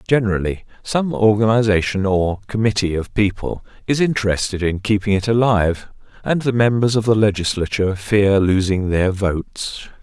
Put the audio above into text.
Generally, some organisation or committee of people is interested in keeping it alive, and the members of the legislature fear losing their votes.